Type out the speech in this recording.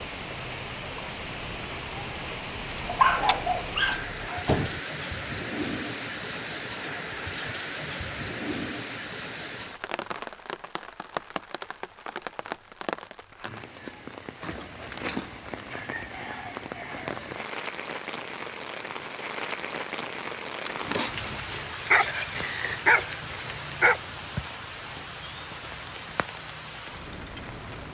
(no speech)